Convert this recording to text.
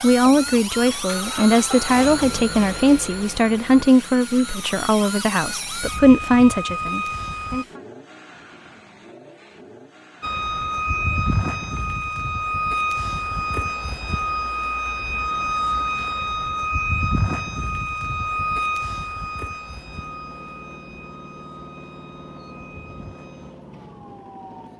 We all agreed joyfully, and as the title had taken our fancy, we started hunting for a blue pitcher all over the house, but couldn't find such a thing.